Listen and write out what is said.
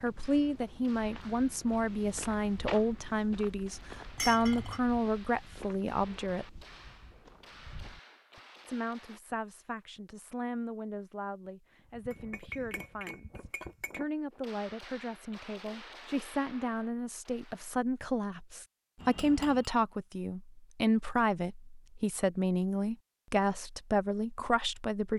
Her plea that he might once more be assigned to old-time duties found the colonel regretfully obdurate. It's an amount of satisfaction to slam the windows loudly, as if in pure defiance. Turning up the light at her dressing table, she sat down in a state of sudden collapse. "I came to have a talk with you, in private," he said meaningly, gasped Beverly, crushed by the